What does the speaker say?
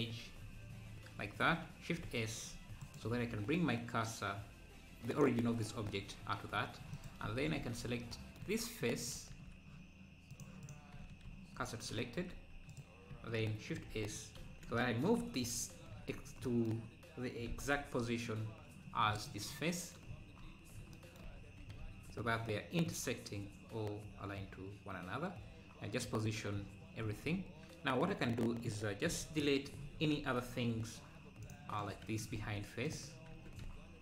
like that, Shift S, so then I can bring my cursor, the origin of this object, out of that, and then I can select this face, cursor selected, then Shift S, so then I move this to the exact position as this face, so that they are intersecting or aligned to one another, and just position everything. Now what I can do is just delete any other things like this behind face,